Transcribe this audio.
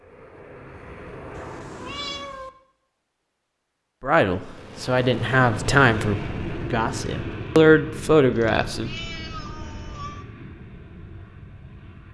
bridal, so I didn't have time for gossip. Blurred photographs of